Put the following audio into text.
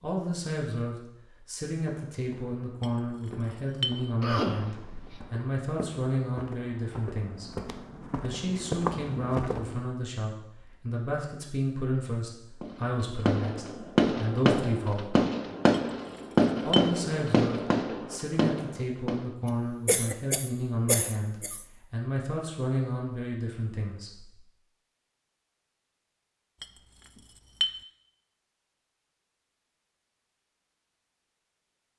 All this I observed, sitting at the table in the corner with my head leaning on my hand, and my thoughts running on very different things. The chaise soon came round to the front of the shop, and the baskets being put in first, I was put in next, and those three followed. All this I observed, sitting at the table in the corner with my head leaning on my hand, and my thoughts running on very different things.